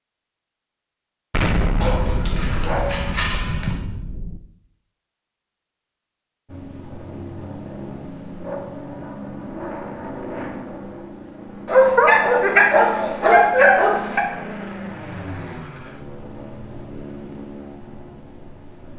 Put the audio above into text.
(no speech)